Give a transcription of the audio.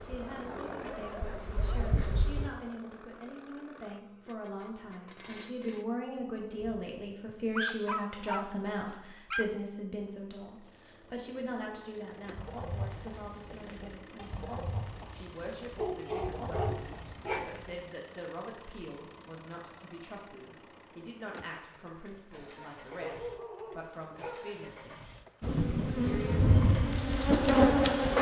She had a simple statement to assure them that she had not been able to put anything in the bank for a long time, and she had been worrying a good deal lately for fear she would have to draw some out, business had been so dull. But she would not have to do that now, of course, with all this money that had come to her. She worshipped the Duke of Wellington, but said that Sir Robert Peel was not to be trusted. He did not act from principle like the rest, but from expediency.